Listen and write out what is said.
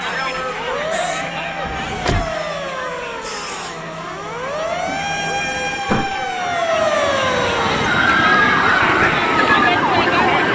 (no speech)